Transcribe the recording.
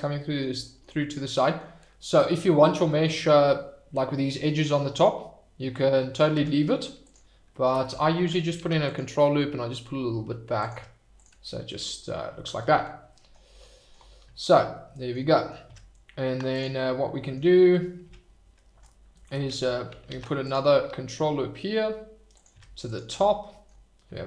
coming through to the side. So if you want your mesh like with these edges on the top, you can totally leave it, but I usually just put in a control loop and I just pull a little bit back, so it just looks like that. So there we go. And then what we can do is we can put another control loop here to the top.